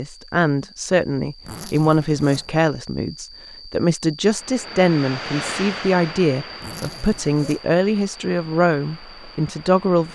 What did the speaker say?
and, certainly, in one of his most careless moods, that Mr. Justice Denman conceived the idea of putting the early history of Rome into doggerel